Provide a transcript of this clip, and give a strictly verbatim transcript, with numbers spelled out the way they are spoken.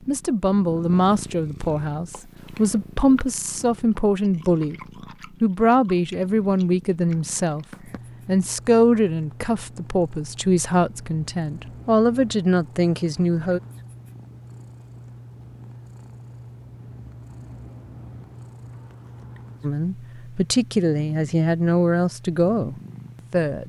Mister Bumble, the master of the poorhouse, was a pompous, self-important bully who browbeat everyone weaker than himself and scolded and cuffed the paupers to his heart's content. Oliver did not think his new host particularly as he had nowhere else to go. Third,